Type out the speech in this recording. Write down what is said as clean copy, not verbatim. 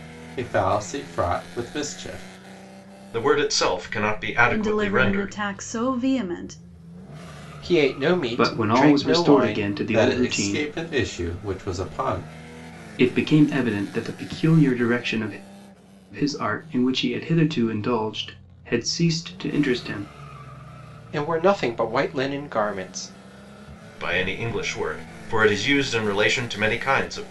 A fallacy fraught with mischief. The word itself cannot be adequately rendered. An attack so vehement. He ate no meat, but when all was restored again to the old routine, escape an issue which was upon. It became evident that the peculiar direction of his art in which he had hitherto indulged had ceased to interest him, and wore nothing but white linen garments. By any English word, for it is used in relation to many kinds of